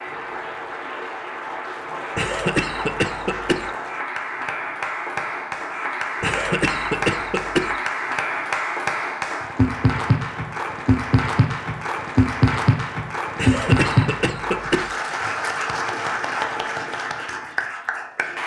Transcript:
(no speech)